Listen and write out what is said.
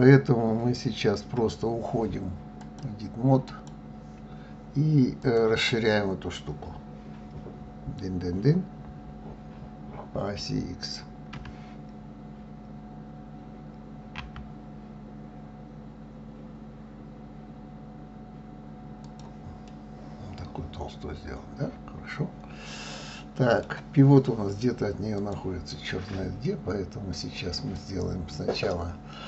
Поэтому мы сейчас просто уходим в Edit Mode и расширяем эту штуку. Дин-дин-дин. По оси X. Такой толстой сделан, да? Хорошо. Так, пивот у нас где-то от нее находится, черт знает где, поэтому сейчас мы сделаем сначала